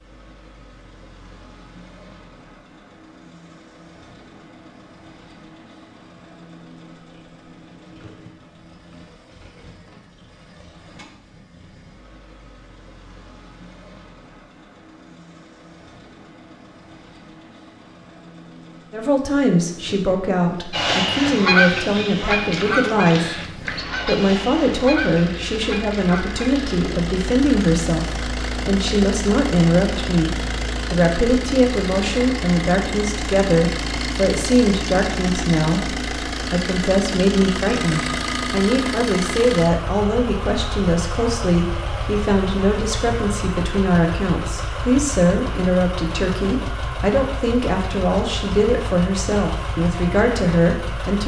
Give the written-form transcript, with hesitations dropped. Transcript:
Several times she broke out, accusing me of telling a pack of wicked lies, but my father told her she should have an opportunity of defending herself, and she must not interrupt me. The rapidity of the motion and the darkness together, for it seemed darkness now, I confess made me frightened. I need hardly say that, although he questioned us closely, he found no discrepancy between our accounts. "Please, sir," interrupted Turkey, "I don't think, after all, she did it for herself. With regard to her, and